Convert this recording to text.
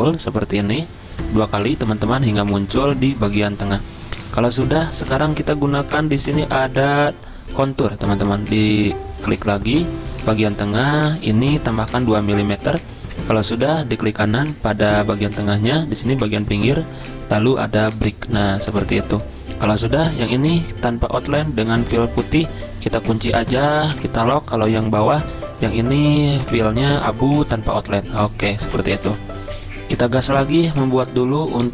seperti ini 2 kali teman-teman hingga muncul di bagian tengah. Kalau sudah, sekarang kita gunakan di sini ada kontur teman-teman. Diklik lagi bagian tengah, ini tambahkan 2 mm. Kalau sudah, diklik kanan pada bagian tengahnya, di sini bagian pinggir, lalu ada brick. Nah, seperti itu. Kalau sudah, yang ini tanpa outline dengan fill putih, kita kunci aja, kita lock. Kalau yang bawah, yang ini fillnya abu tanpa outline. Oke, seperti itu. Kita gas lagi, membuat dulu untuk